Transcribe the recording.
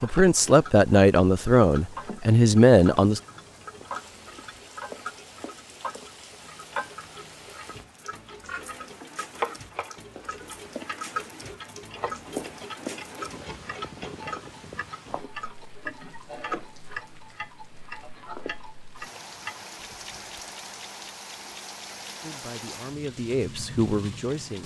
The prince slept that night on the throne, and his men on the... by the army of the apes, who were rejoicing